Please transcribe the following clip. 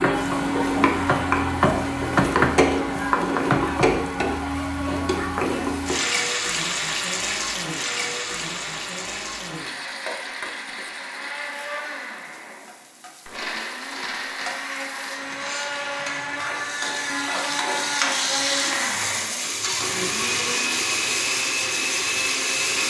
(no speech)